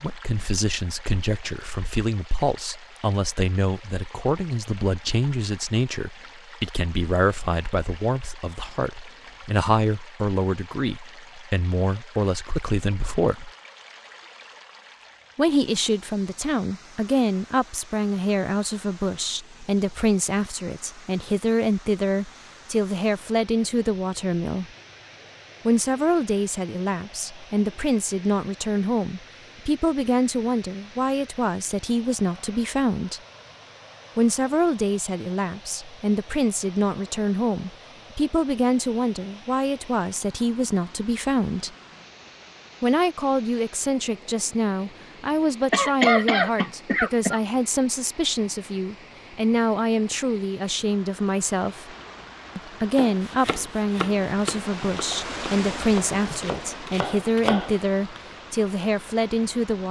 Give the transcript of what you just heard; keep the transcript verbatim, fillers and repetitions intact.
What can physicians conjecture from feeling the pulse, unless they know that according as the blood changes its nature, it can be rarefied by the warmth of the heart in a higher or lower degree, and more or less quickly than before? When he issued from the town, again up sprang a hare out of a bush, and the prince after it, and hither and thither, till the hare fled into the water-mill. When several days had elapsed, and the prince did not return home, people began to wonder why it was that he was not to be found. When several days had elapsed, and the prince did not return home, people began to wonder why it was that he was not to be found. When I called you eccentric just now, I was but trying your heart, because I had some suspicions of you, and now I am truly ashamed of myself. Again up sprang a hare out of a bush, and the prince after it, and hither and thither, till the hare fled into the water.